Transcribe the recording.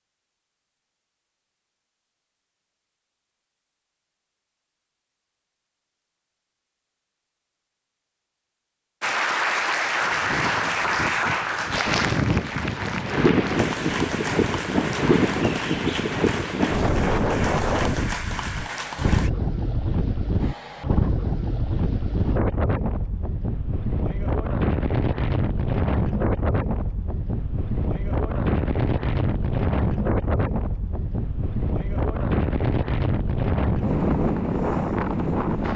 (no speech)